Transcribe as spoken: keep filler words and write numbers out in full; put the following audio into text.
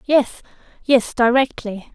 Yes, yes, directly.